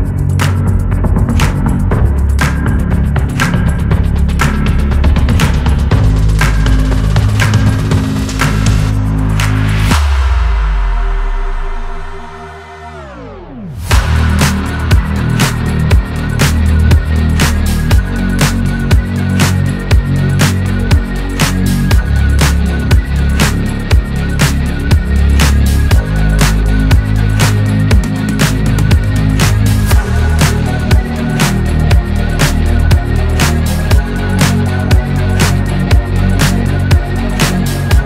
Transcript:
(no speech)